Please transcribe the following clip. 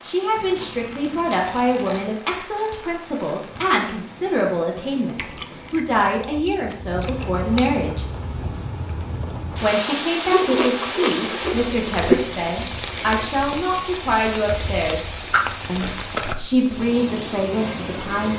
She had been strictly brought up by a woman of excellent principles and considerable attainments, who died a year or so before the marriage. When she came back with his tea, Mr. Tebbutt said, "I shall not require you upstairs." She breathed the fragrance of the pine